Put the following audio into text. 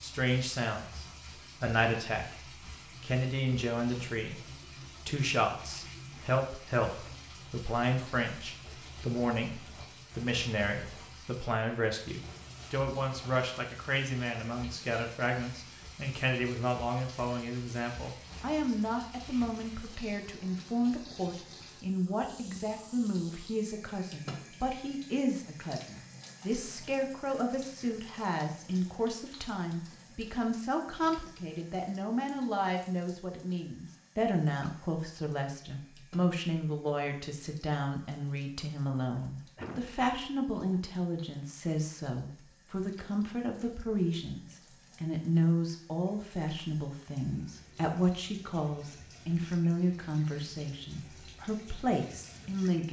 Strange sounds. A night attack. Kennedy and Joe in the tree. 2 shots. Help! Help! The blind French. The warning. The missionary. The plan of rescue. Joe at once rushed like a crazy man among the scattered fragments, and Kennedy was not long in following his example. I am not at the moment prepared to inform the court in what exact remove he is a cousin, but he is a cousin. This scarecrow of a suit has, in course of time, become so complicated that no man alive knows what it means. Better now, quoth Sir Leicester, motioning the lawyer to sit down and read to him alone. The fashionable intelligence says so, for the comfort of the Parisians, and it knows all fashionable things, at what she calls, in familiar conversation, her place in Lincoln.